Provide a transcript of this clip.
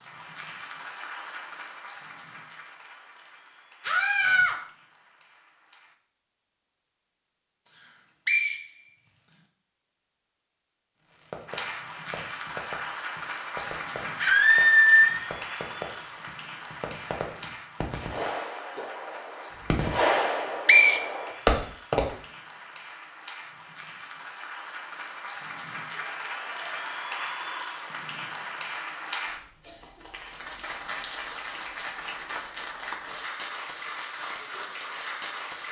(no speech)